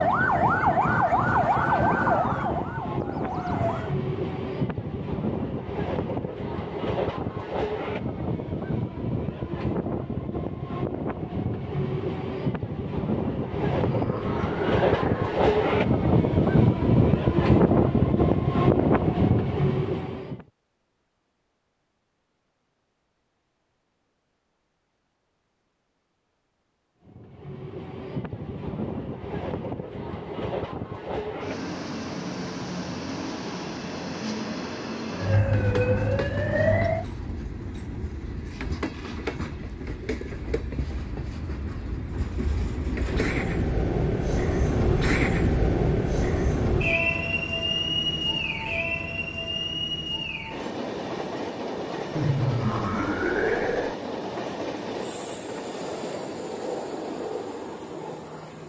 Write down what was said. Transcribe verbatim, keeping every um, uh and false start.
(no speech)